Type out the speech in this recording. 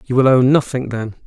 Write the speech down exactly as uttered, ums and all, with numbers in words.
You will own nothing then.